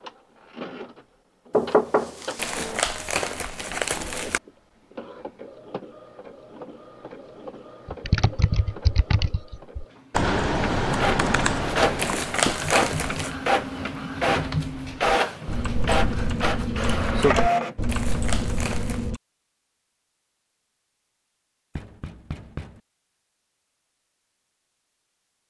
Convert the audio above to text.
(no speech)